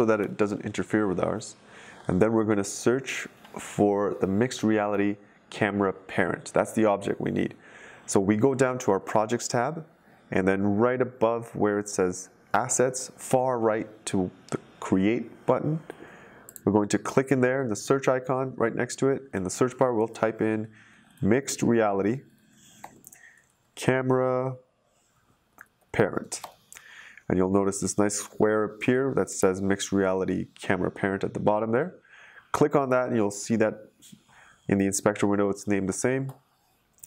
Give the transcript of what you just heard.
so that it doesn't interfere with ours. And then we're going to search for the mixed reality camera parent. That's the object we need. So we go down to our projects tab, and then right above where it says assets, far right to the create button, we're going to click in there, in the search icon right next to it. In the search bar, we'll type in mixed reality camera parent. And you'll notice this nice square appear that says mixed reality camera parent at the bottom there. Click on that and you'll see that in the inspector window it's named the same.